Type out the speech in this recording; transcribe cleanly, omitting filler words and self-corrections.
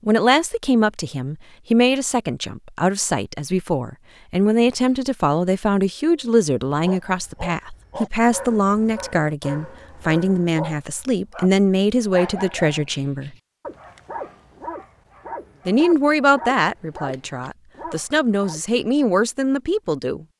When at last they came up to him, he made a second jump, out of sight as before, and when they attempted to follow, they found a huge lizard lying across the path. He passed the long-necked guard again, finding the man half asleep, and then made his way to the treasure chamber. "They needn't worry about that," replied Trot. "The snub-noses hate me worse than the people do."